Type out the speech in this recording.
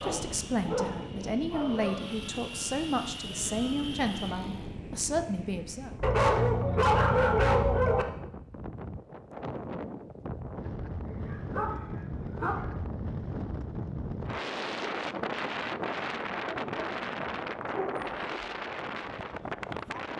Just explain to her that any young lady who talks so much to the same young gentleman must certainly be observed.